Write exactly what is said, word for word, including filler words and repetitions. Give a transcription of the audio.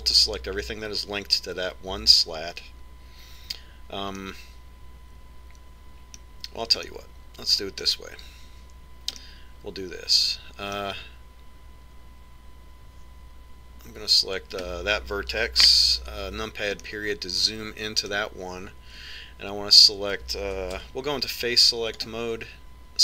to select everything that is linked to that one slat. Um, well, I'll tell you what. Let's do it this way. We'll do this. Uh, I'm going to select uh, that vertex, uh, numpad period to zoom into that one, and I want to select, uh, we'll go into face select mode,